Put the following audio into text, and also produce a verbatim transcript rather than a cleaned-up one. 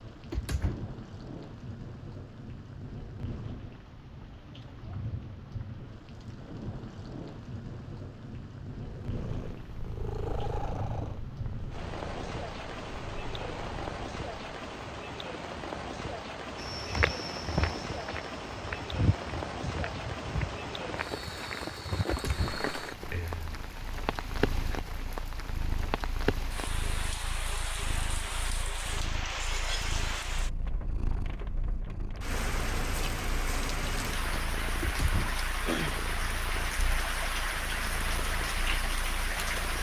(no speech)